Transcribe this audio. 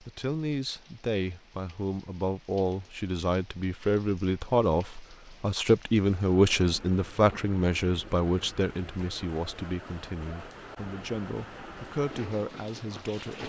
The Tilneys, they by whom above all she desired to be favourably thought of, outstripped even her wishes in the flattering measures by which their intimacy was to be continued, and the General occurred to her as his daughter